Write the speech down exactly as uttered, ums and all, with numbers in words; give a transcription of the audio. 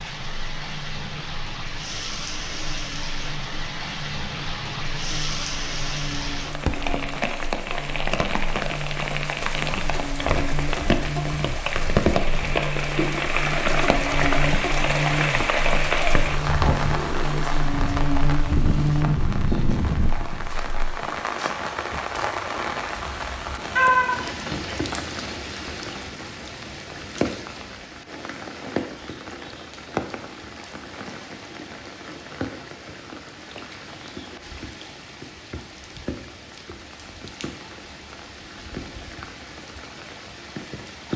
(no speech)